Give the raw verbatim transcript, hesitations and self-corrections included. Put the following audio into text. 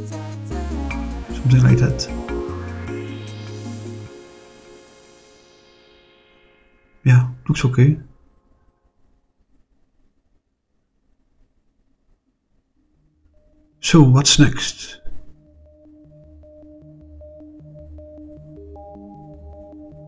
Something like that. Yeah, looks okay. So what's next?